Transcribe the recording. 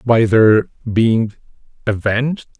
by there being events